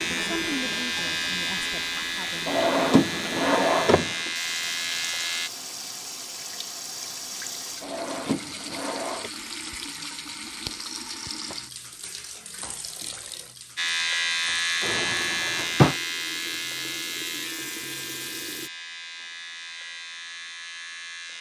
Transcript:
something that eases in the aspect of having.